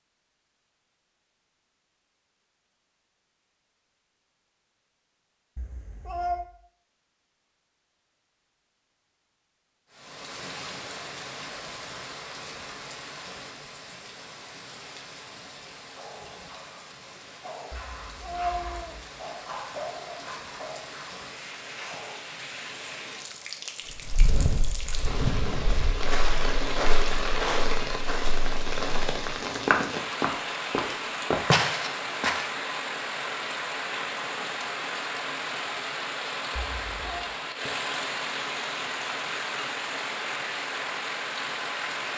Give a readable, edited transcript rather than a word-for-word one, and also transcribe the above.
(no speech)